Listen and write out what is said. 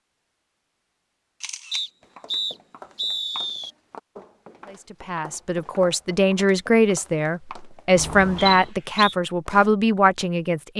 Place to pass, but of course the danger is greatest there, as from that the Kaffirs will probably be watching against